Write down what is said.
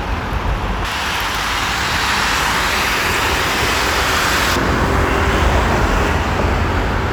(no speech)